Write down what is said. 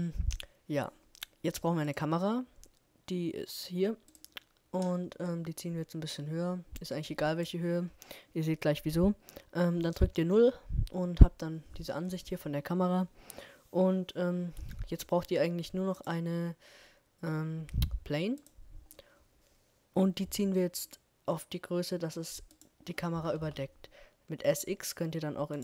Ja, jetzt brauchen wir eine Kamera. Die ist hier. Und die ziehen wir jetzt ein bisschen höher. Ist eigentlich egal, welche Höhe. Ihr seht gleich wieso. Dann drückt ihr 0 und habt dann diese Ansicht hier von der Kamera. Und jetzt braucht ihr eigentlich nur noch eine Plane. Und die ziehen wir jetzt auf die Größe, dass es die Kamera überdeckt. Mit SX könnt ihr dann auch in